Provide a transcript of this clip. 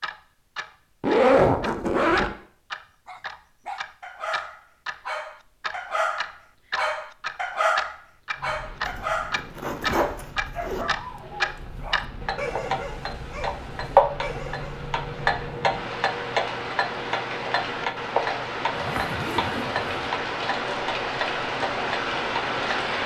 (no speech)